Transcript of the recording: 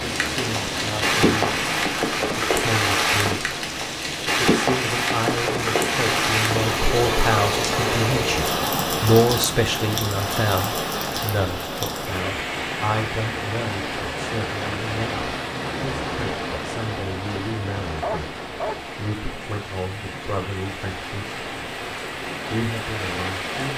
More especially when I found no popular. I don't know certainly now. It's great that somebody really married me. Rupert went on with brotherly friendship. We have been around 2